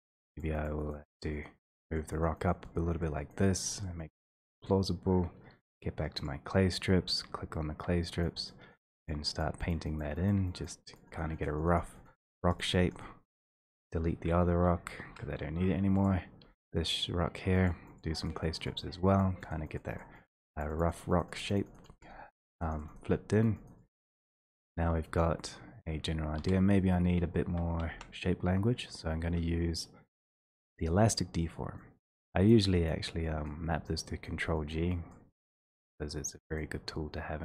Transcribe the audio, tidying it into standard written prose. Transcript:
Maybe I will have to move the rock up a little bit like this and make it plausible. Get back to my clay strips, click on the clay strips and start painting that in, just to kind of get a rough rock shape. Delete the other rock because I don't need it anymore. This rock here, do some clay strips as well, kind of get that rough rock shape flipped in. Now we've got a general idea. Maybe I need a bit more shape language, so I'm going to use the elastic deform. I usually actually map this to Control G because it's a very good tool to have